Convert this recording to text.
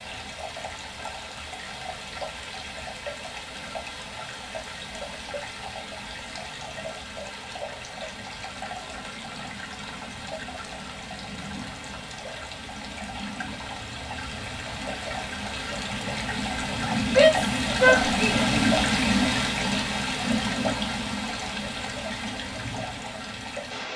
(no speech)